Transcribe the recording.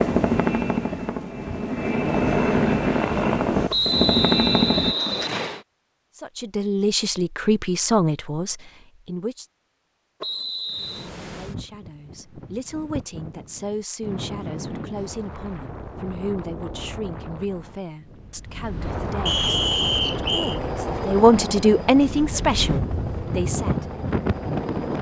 Such a deliciously creepy song it was, in which shadows, little witting that so soon shadows would close in upon them, from whom they would shrink in real fear. Count of the days, but always if they wanted to do anything special, they said,